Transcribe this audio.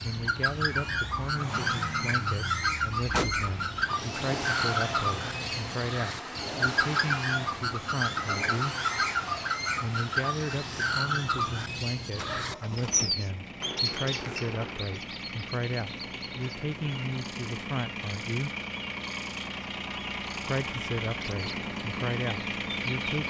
When we gathered up the corners of his blanket and lifted him, he tried to sit upright, and cried out, "You're taking me to the front, aren't you?" When we gathered up the corners of his blanket and lifted him, he tried to sit upright, and cried out, "You're taking me to the front, aren't you?" Tried to sit upright, and cried out, "You're taking